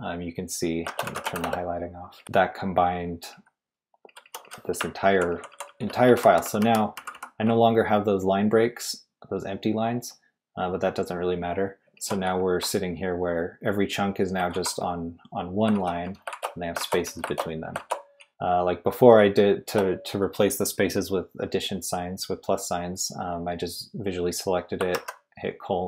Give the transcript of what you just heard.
You can see, let me turn the highlighting off, that combined this entire file. So now I no longer have those line breaks, those empty lines, but that doesn't really matter. So now we're sitting here where every chunk is now just on one line, and they have spaces between them. Like before I did, to replace the spaces with addition signs, with plus signs, I just visually selected it, hit colon,